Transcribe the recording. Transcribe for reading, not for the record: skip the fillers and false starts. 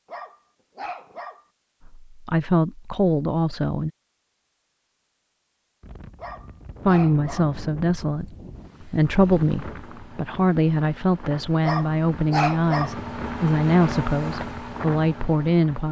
I felt cold also, and finding myself so desolate, and troubled me. But hardly had I felt this when, by opening my eyes, as I now suppose, the light poured in upon